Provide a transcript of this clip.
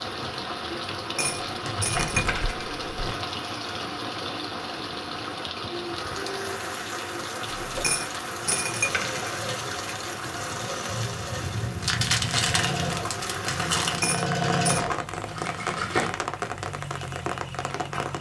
(no speech)